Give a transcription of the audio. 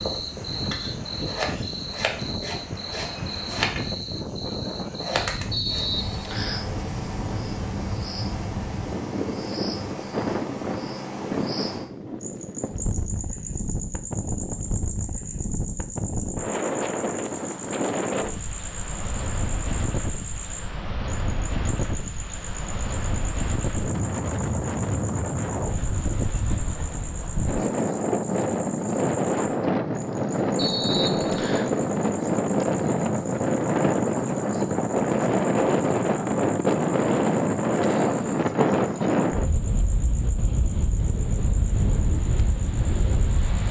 (no speech)